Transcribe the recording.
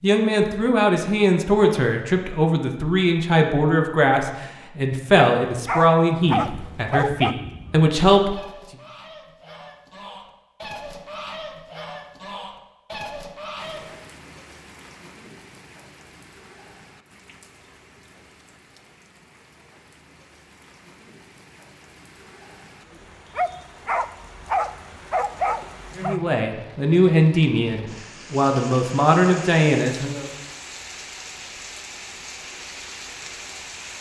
The young man threw out his hands towards her, tripped over the 3-inch-high border of grass, and fell in a sprawling heap at her feet. And which helped lay the new Endymion, while the most modern of Dianas